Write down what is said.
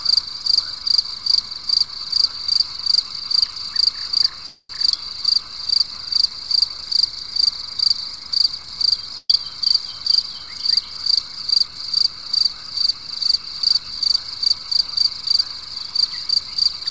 (no speech)